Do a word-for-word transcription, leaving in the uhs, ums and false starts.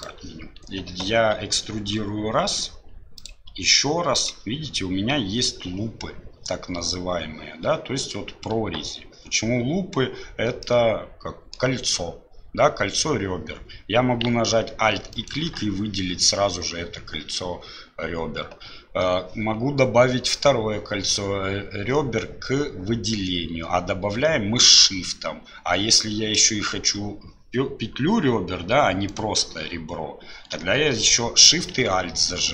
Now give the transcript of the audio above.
Я экструдирую раз, еще раз. Видите, у меня есть лупы, так называемые, да, то есть вот прорези. Почему лупы? Это как кольцо, да, кольцо ребер. Я могу нажать Alt и клик и выделить сразу же это кольцо ребер. Могу добавить второе кольцо ребер к выделению, а добавляем мы шифтом. А если я еще и хочу петлю ребер, да, а не просто ребро, тогда я еще Shift и Alt зажимаю.